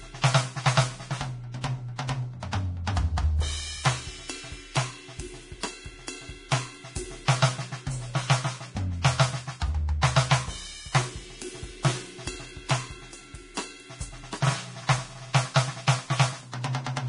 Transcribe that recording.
(no speech)